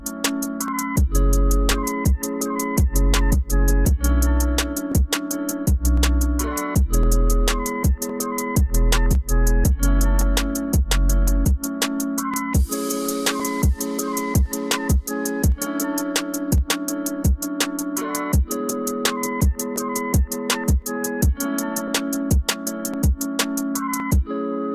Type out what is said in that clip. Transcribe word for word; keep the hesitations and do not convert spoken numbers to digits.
(no speech)